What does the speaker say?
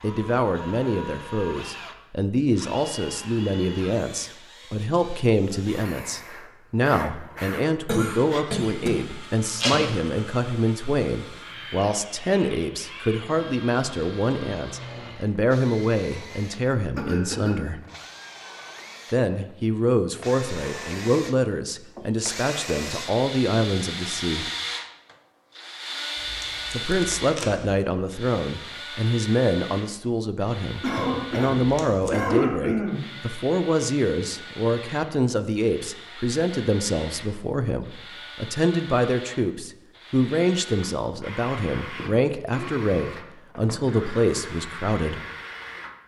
They devoured many of their foes, and these also slew many of the ants. But help came to the emmets. Now an ant would go up to an ape and smite him and cut him in twain, whilst 10 apes could hardly master one ant and bear him away and tear him in sunder. Then he rose forthright and wrote letters and dispatched them to all the islands of the sea. The prince slept that night on the throne, and his men on the stools about him. And on the morrow at daybreak, the 4 wazirs, or captains of the apes, presented themselves before him, attended by their troops, who ranged themselves about him, rank after rank, until the place was crowded.